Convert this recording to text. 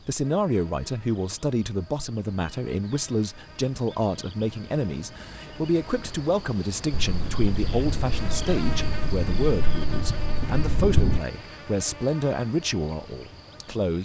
The scenario writer, who will study to the bottom of the matter in Whistler's gentle art of making enemies, will be equipped to welcome the distinction between the old-fashioned stage, where the word rules, and the photoplay, where splendor and ritual are all. Close